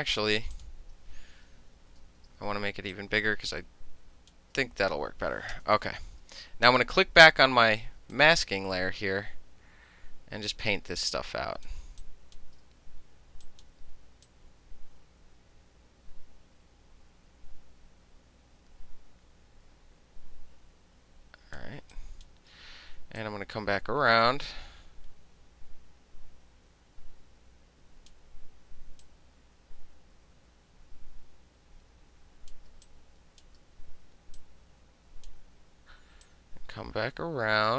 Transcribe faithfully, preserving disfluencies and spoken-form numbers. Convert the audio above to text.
Actually, I want to make it even bigger because I think that'll work better. Okay. Now I'm going to click back on my masking layer here and just paint this stuff out. Alright. And I'm going to come back around. Come back around.